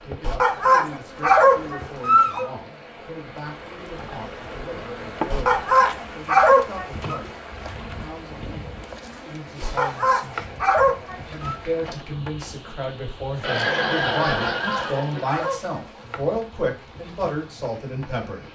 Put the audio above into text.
Take it out slowly and stretch 3 or 4 inches long. Put it back into the pot with a little bit of oil. Take a good cup of milk, 2 pounds of meat, and a decided seashell. Have you failed to convince the crowd beforehand? Divide each bone by itself. Broil quick in butter, salted, and peppered.